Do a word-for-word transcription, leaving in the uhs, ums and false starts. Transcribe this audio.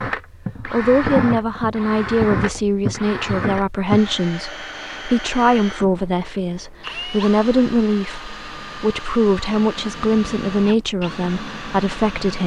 Although he had never had an idea of the serious nature of their apprehensions, he triumphed over their fears with an evident relief, which proved how much his glimpse into the nature of them had affected him.